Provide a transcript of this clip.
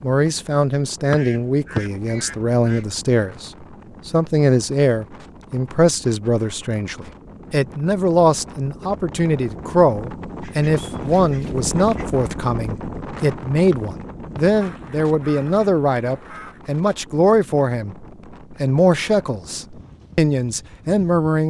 Maurice found him standing weakly against the railing of the stairs. Something in his air impressed his brother strangely. It never lost an opportunity to crow, and if one was not forthcoming, it made one. Then there would be another write-up, and much glory for him, and more shekels. Opinions and murmuring